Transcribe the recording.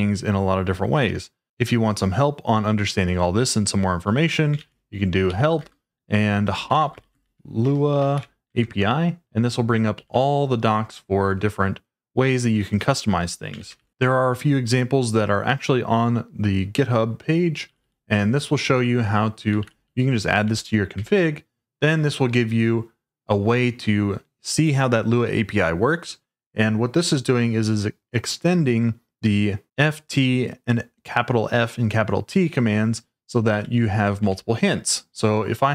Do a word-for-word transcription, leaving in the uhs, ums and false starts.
things in a lot of different ways. If you want some help on understanding all this and some more information, you can do help and hop Lua A P I, and this will bring up all the docs for different ways that you can customize things. There are a few examples that are actually on the GitHub page, and this will show you how to, you can just add this to your config. Then this will give you a way to see how that Lua A P I works. And what this is doing is, is extending the F T and capital F and capital T commands so that you have multiple hints. So if I